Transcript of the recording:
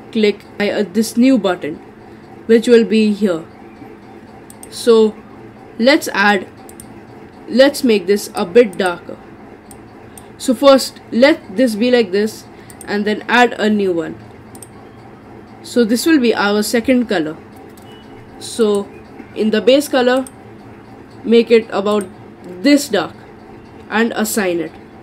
click this new button, which will be here. So let's make this a bit darker. So first let this be like this and then add a new one. So this will be our second color. So in the base color, make it about this dark and assign it.